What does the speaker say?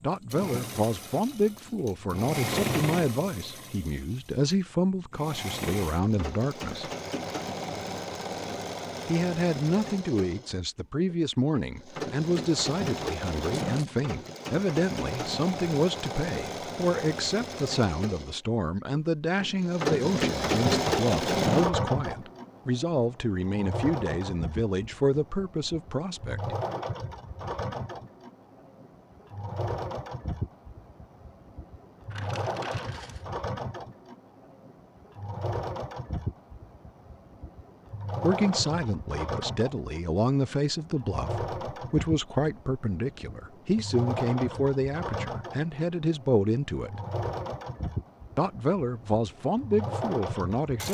Dot Veller was one big fool for not accepting my advice, he mused as he fumbled cautiously around in the darkness. He had had nothing to eat since the previous morning and was decidedly hungry and faint. Evidently, something was to pay, for except the sound of the storm and the dashing of the ocean against the bluff, all was quiet. Resolved to remain a few days in the village for the purpose of prospecting. Working silently but steadily along the face of the bluff, which was quite perpendicular, he soon came before the aperture and headed his boat into it. Dot Veller was one big fool for not accepting